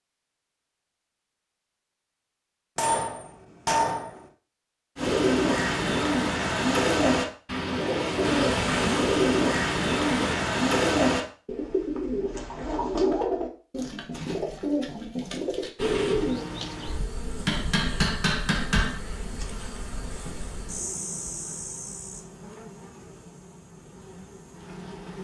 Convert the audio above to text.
(no speech)